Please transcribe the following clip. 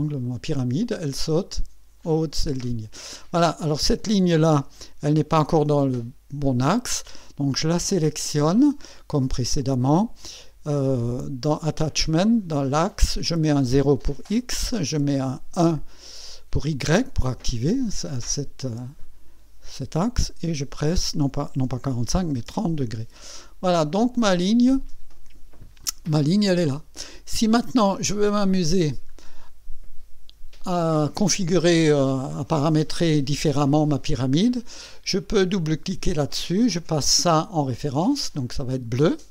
ma pyramide, elle saute au haut de cette ligne. Voilà, alors cette ligne-là, elle n'est pas encore dans le bon axe, donc je la sélectionne comme précédemment. Dans Attachment, dans l'axe, je mets un 0 pour X, je mets un 1 pour Y pour activer cet axe, et je presse, non pas 45, mais 30 degrés. Voilà, donc ma ligne, elle est là. Si maintenant je veux m'amuser à configurer, à paramétrer différemment ma pyramide, je peux double-cliquer là-dessus, je passe ça en référence, donc ça va être bleu.